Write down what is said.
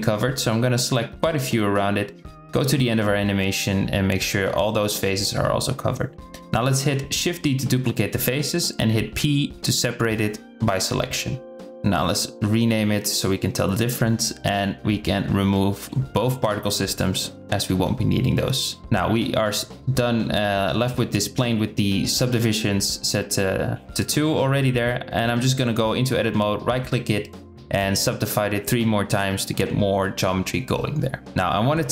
covered. So I'm going to select quite a few around it, go to the end of our animation and make sure all those faces are also covered. Now let's hit Shift D to duplicate the faces and hit P to separate it by selection. Now let's rename it so we can tell the difference, and we can remove both particle systems as we won't be needing those. Now we are done left with this plane with the subdivisions set to 2 already there. And I'm just going to go into edit mode, right click it and subdivide it 3 more times to get more geometry going there. Now I want to